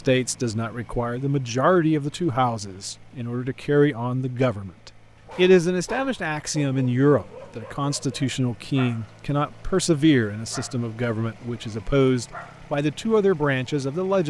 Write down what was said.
States does not require the majority of the two houses in order to carry on the government. It is an established axiom in Europe that a constitutional king cannot persevere in a system of government which is opposed by the two other branches of the legislature.